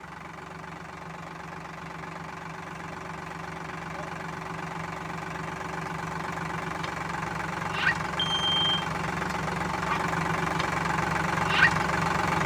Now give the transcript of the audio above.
(no speech)